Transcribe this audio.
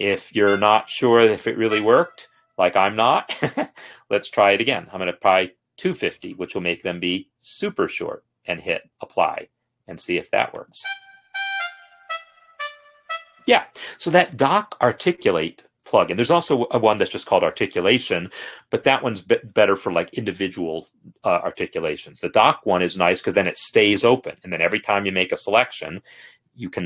If you're not sure if it really worked, like I'm not, let's try it again. I'm going to try 250, which will make them be super short, and hit apply and see if that works. Yeah, so that Dock Articulate plugin. There's also one that's just called Articulation, but that one's better for like individual articulations. The Dock one is nice because then it stays open, and then every time you make a selection, you can